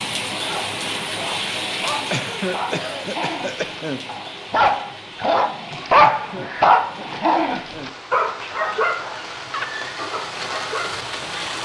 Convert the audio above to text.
(no speech)